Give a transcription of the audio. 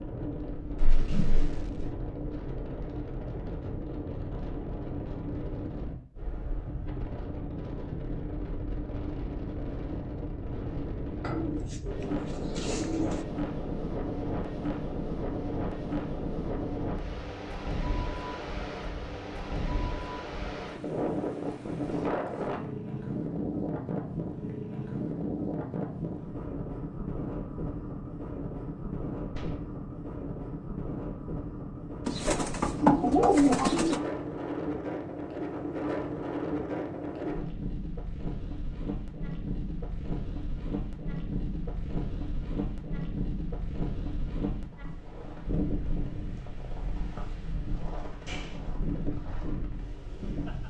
(no speech)